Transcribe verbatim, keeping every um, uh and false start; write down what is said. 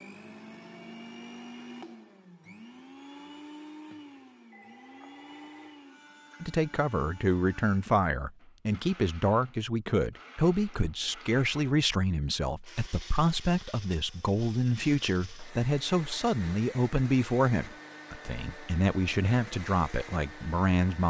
To take cover to return fire and keep as dark as we could. Toby could scarcely restrain himself at the prospect of this golden future that had so suddenly opened before him. A thing, and that we should have to drop it like Moran's